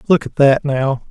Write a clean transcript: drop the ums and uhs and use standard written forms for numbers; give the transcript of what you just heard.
Look at that now.